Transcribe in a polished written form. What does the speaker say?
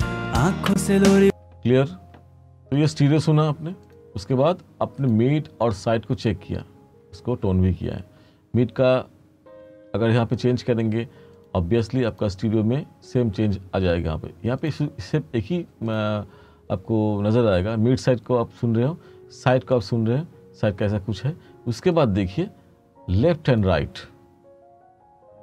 आंखों से लोरी। क्लियर? तो ये स्टीरियो सुना आपने, उसके बाद आपने मीड और साइड को चेक किया, इसको टोन भी किया है। मीड का अगर यहाँ पे चेंज करेंगे ऑब्वियसली आपका स्टीरियो में सेम चेंज आ जाएगा। यहाँ पे सिर्फ एक ही आपको नज़र आएगा। मिड साइड को आप सुन रहे हो, साइड को आप सुन रहे हैं, साइड का ऐसा कुछ है। उसके बाद देखिए लेफ्ट एंड राइट,